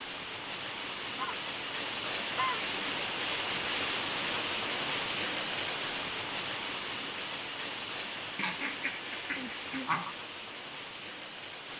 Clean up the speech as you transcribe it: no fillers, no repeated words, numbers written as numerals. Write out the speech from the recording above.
(no speech)